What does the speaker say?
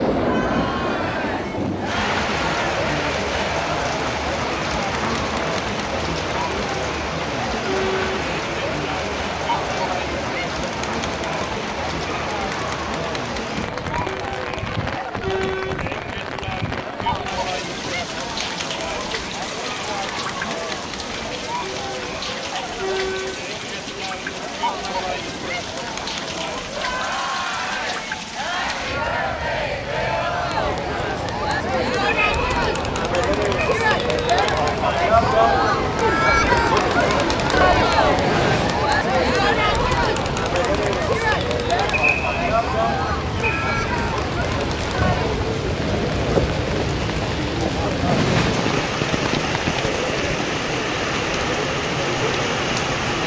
(no speech)